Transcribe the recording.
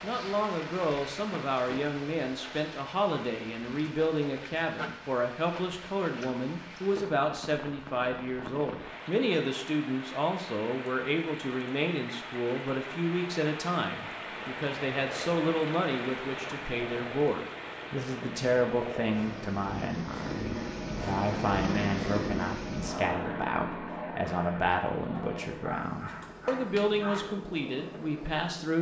Not long ago, some of our young men spent a holiday in rebuilding a cabin for a helpless colored woman who was about 75 years old. Many of the students also were able to remain in school but a few weeks at a time because they had so little money with which to pay their board. This is the terrible thing to mind, that I find man broken up and scattered about, as on a battle and butcher ground. Before the building was completed, we passed through